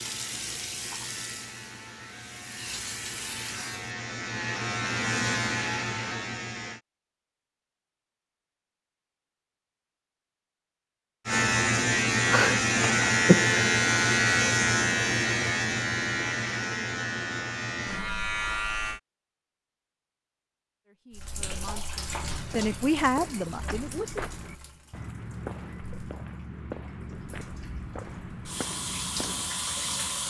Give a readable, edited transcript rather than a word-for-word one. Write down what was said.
Then if we have the muffin, it would be.